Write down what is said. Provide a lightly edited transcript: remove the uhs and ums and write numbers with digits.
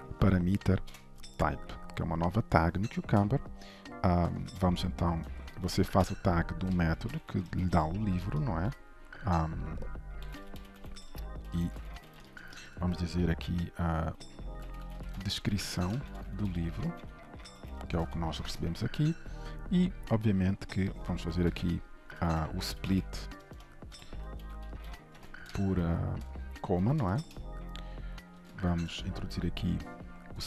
parameter type, que é uma nova tag no Cucumber. Vamos então, você faz o tag do método que lhe dá o livro, não é? E vamos dizer aqui a descrição do livro, que é o que nós recebemos aqui, e obviamente que vamos fazer aqui o split por coma, não é? Vamos introduzir aqui o